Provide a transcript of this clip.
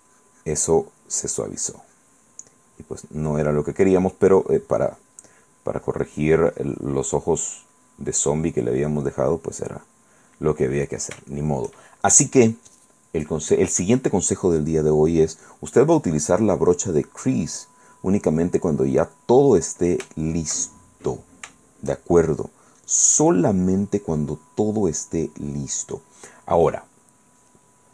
eso se suavizó. Y pues no era lo que queríamos, pero para corregir los ojos de zombie que le habíamos dejado, pues era lo que había que hacer, ni modo. Así que el siguiente consejo del día de hoy es: usted va a utilizar la brocha de crease únicamente cuando ya todo esté listo. ¿De acuerdo? Solamente cuando todo esté listo. Ahora,